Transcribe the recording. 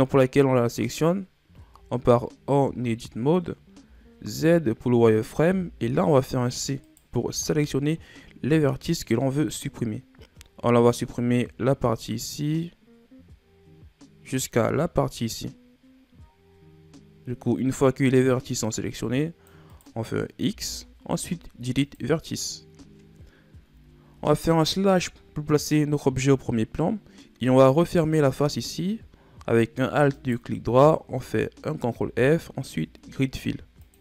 pour laquelle on la sélectionne, on part en Edit Mode, Z pour le wireframe, et là on va faire un C pour sélectionner les vertices que l'on veut supprimer. On va supprimer la partie ici jusqu'à la partie ici. Du coup, une fois que les vertices sont sélectionnés, on fait un X, ensuite Delete Vertice. On va faire un slash pour placer notre objet au premier plan et on va refermer la face ici. Avec un Alt du clic droit, on fait un CTRL F, ensuite Grid Fill.